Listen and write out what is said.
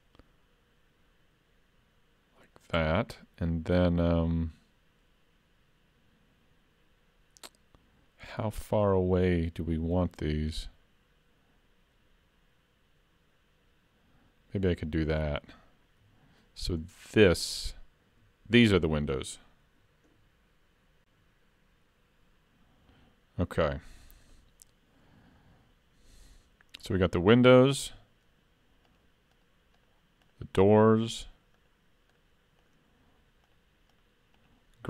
like that, and then how far away do we want these? Maybe I could do that. So these are the windows. Okay. So we got the windows, the doors,